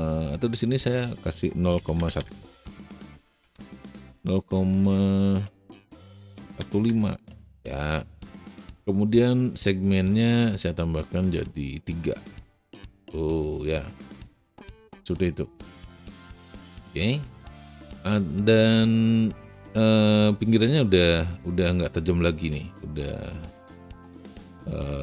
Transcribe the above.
Atau di sini saya kasih 0,15. Ya. Kemudian segmennya saya tambahkan jadi 3. Oh ya, seperti itu. Oke. Dan pinggirannya udah nggak tajam lagi nih, udah